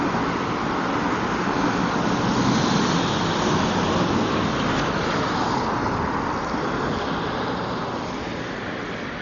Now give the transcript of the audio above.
(no speech)